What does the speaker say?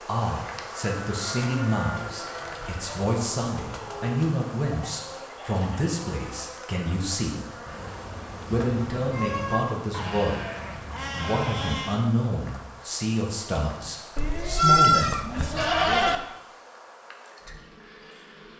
"Ah," said the Singing Mouse, its voice sounding, "I knew not whence. From this place can you see? Will in turn make part of this world. What of an unknown sea of stars? Small then,